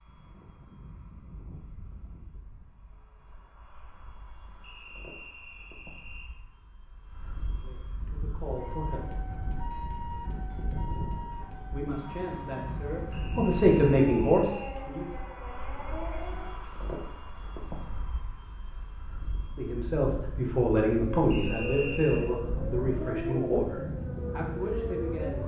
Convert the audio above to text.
To the call for help. We must chance that, sir, for the sake of making horse. Himself before letting the ponies have their fill of the refreshing water, after which they began